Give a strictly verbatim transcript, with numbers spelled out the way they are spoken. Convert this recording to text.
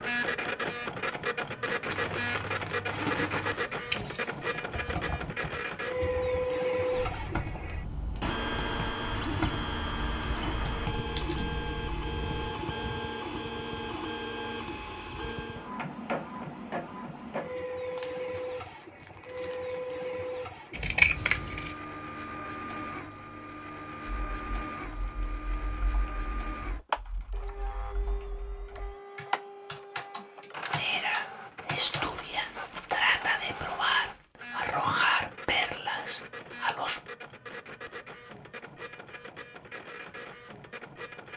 Es rubia, trata de probar arrojar perlas a los